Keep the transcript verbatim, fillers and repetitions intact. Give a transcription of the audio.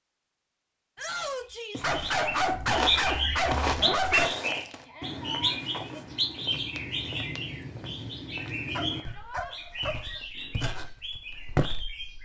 Oh, Jesus! Cat dog, take it. Turn it off.